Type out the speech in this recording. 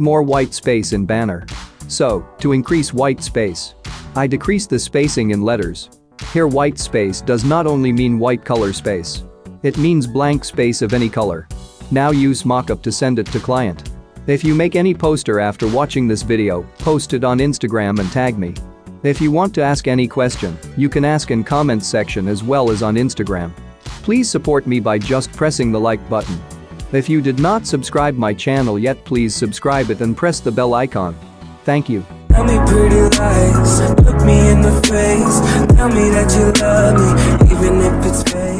More white space in banner. So, to increase white space, I decrease the spacing in letters. Here white space does not only mean white color space. It means blank space of any color. Now use mockup to send it to client. If you make any poster after watching this video, post it on Instagram and tag me. If you want to ask any question, you can ask in comments section as well as on Instagram. Please support me by just pressing the like button. If you did not subscribe my channel yet, please subscribe it and press the bell icon. Thank you. Tell me pretty lies, look me in the face, tell me that you love me, even if it's fake.